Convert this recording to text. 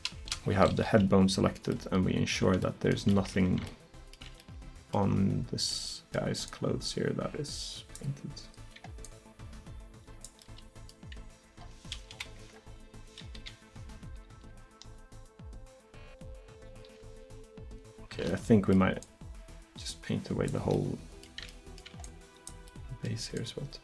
we have the head bone selected, and we ensure that there's nothing on this guy's clothes here that is painted. Okay, I think we might just paint away the whole base here as well.